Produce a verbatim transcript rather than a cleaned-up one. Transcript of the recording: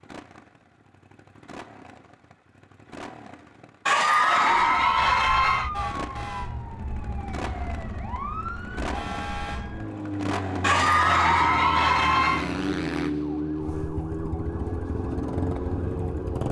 (no speech)